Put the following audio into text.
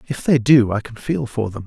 If they do, I can feel for them.